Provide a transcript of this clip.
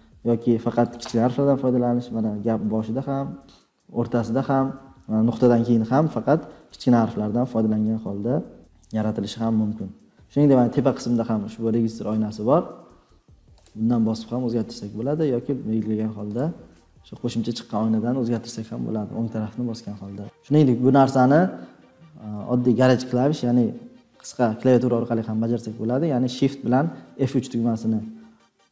yoki faqat kichik harflardan foydalanish. Mana gap boshida ham, o'rtasida ham, nuqtadan keyin ham faqat kichik harflardan foydalangan holda yaratilishi ham mumkin. Shuningdek, mana tepa qismida ham ushbu registr oynasi bor. Bundan bosib ham o'zgartirsak bo'ladi yoki belgilagan holda shu qo'shimcha chiqqan oynadan o'zgartirsak ham bo'ladi, o'ng tarafni bosgan holda. Shuningdek, bu narsani oddiy garaj klavish, ya'ni qisqa klaviatura orqali ham bajarsak bo'ladi. Ya'ni shift bilan F3 tugmasini